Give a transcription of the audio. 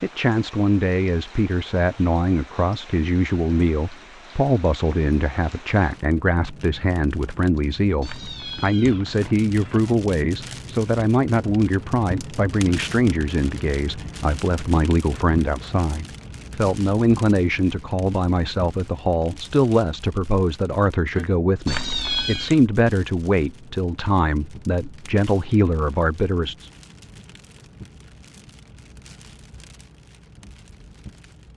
It chanced one day, as Peter sat gnawing across his usual meal, Paul bustled in to have a chat and grasped his hand with friendly zeal. "I knew," said he, "your frugal ways, so that I might not wound your pride by bringing strangers in to gaze. I've left my legal friend outside. Felt no inclination to call by myself at the hall, still less to propose that Arthur should go with me. It seemed better to wait till time, that gentle healer of our bitterest